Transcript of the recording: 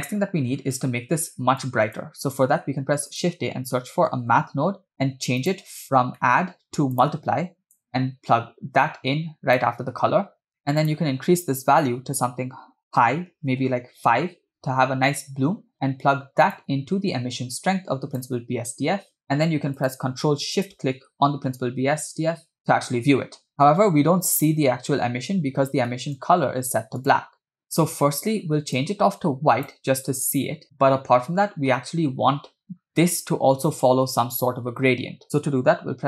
Next thing that we need is to make this much brighter. So for that, we can press Shift A and search for a math node and change it from add to multiply and plug that in right after the color. And then you can increase this value to something high, maybe like 5, to have a nice bloom, and plug that into the emission strength of the Principled BSDF. And then you can press Ctrl-Shift-Click on the Principled BSDF to actually view it. However, we don't see the actual emission because the emission color is set to black. So firstly, we'll change it off to white just to see it. But apart from that, we actually want this to also follow some sort of a gradient. So to do that, we'll press